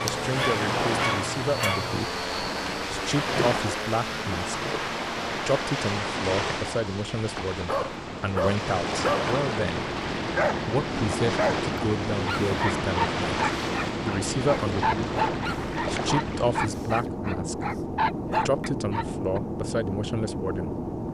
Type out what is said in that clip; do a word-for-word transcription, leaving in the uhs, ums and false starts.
The stranger replaced the receiver on the hook, stripped off his black mask, dropped it on the floor beside the motionless warden, and went out. Well then, what possessed her to go down here this time of night? The receiver on the hook, stripped off his black mask, dropped it on the floor beside the motionless warden,